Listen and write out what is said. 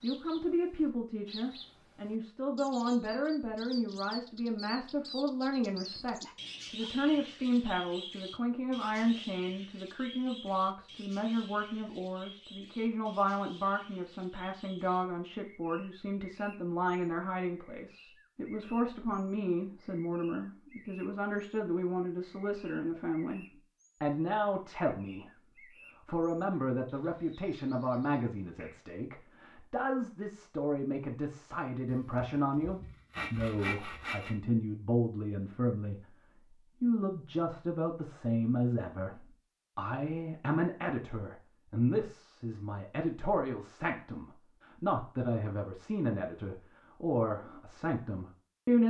You come to be a pupil teacher, and you still go on better and better, and you rise to be a master full of learning and respect. To the turning of steam paddles, to the clinking of iron chain, to the creaking of blocks, to the measured working of oars, to the occasional violent barking of some passing dog on shipboard who seemed to scent them lying in their hiding place. It was forced upon me, said Mortimer, because it was understood that we wanted a solicitor in the family. And now tell me, for remember that the reputation of our magazine is at stake, does this story make a decided impression on you? No, I continued boldly and firmly. You look just about the same as ever. I am an editor, and this is my editorial sanctum. Not that I have ever seen an editor, or a sanctum.